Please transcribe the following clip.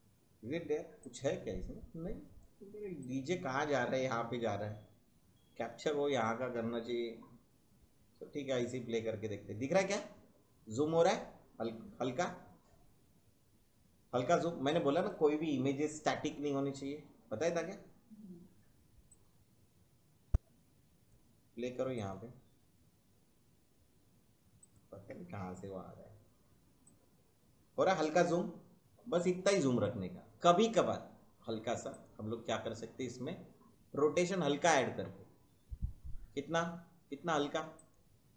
Wait यार, कुछ है क्या इसमें? नहीं, डीजे कहाँ जा रहा है? यहाँ पे जा रहा है। कैप्चर वो यहाँ का करना चाहिए। तो ठीक है, इसे प्ले करके देखते। दिख रहा है क्या? जूम हो रहा है हल्का हल्का जूम। मैंने बोला ना कोई भी इमेजेस स्टैटिक नहीं होनी चाहिए, बताया था क्या? प्ले करो यहाँ पे, पता नहीं कहाँ से वो आ रहा है। हो रहा हल्का जूम, बस इतना ही जूम रखने का। कभी कभार हल्का सा हम लोग क्या कर सकते हैं, इसमें रोटेशन हल्का ऐड करके। कितना हल्का?